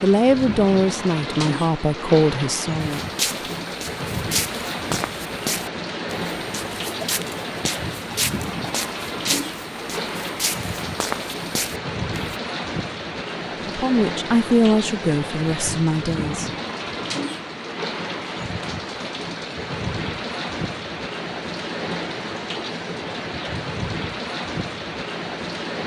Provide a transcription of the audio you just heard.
The lay of a dolorous night my harper called his sorrow. Upon which I feel I shall go for the rest of my days.